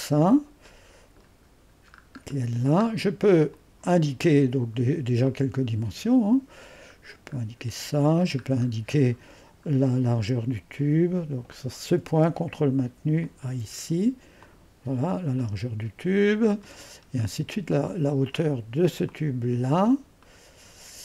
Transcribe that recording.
ça. Qui est là. Je peux indiquer donc déjà quelques dimensions. Hein. Je peux indiquer ça, je peux indiquer la largeur du tube. Donc ce point contrôle maintenu à ici. Voilà la largeur du tube. Et ainsi de suite la hauteur de ce tube là.